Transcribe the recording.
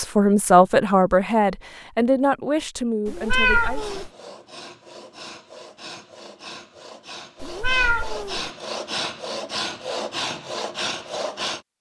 for himself at Harbour Head and did not wish to move until the ice...